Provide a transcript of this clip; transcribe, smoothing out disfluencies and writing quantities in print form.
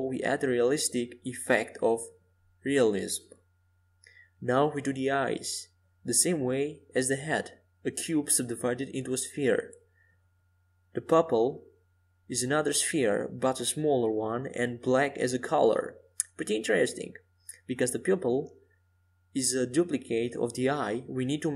we add the realistic effect of realism. Now we do the eyes, the same way as the head, a cube subdivided into a sphere. The pupil is another sphere, but a smaller one, and black as a color. Pretty interesting, because the pupil is a duplicate of the eye. We need to